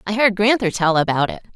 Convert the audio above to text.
I heard Granther tell about it.